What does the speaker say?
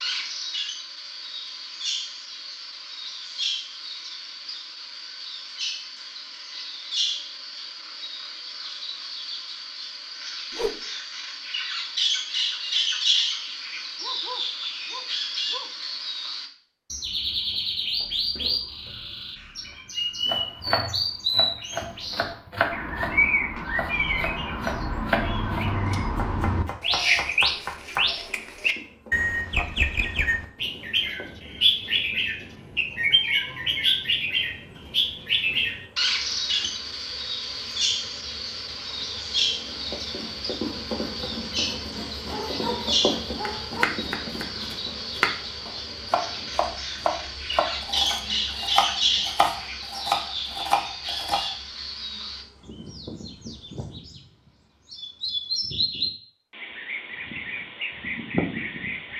(no speech)